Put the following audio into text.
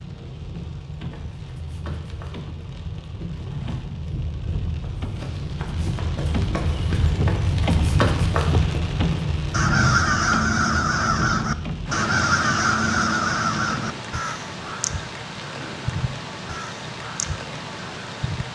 (no speech)